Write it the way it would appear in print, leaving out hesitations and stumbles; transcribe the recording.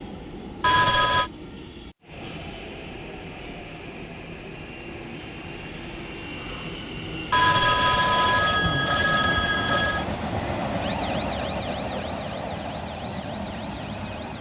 (no speech)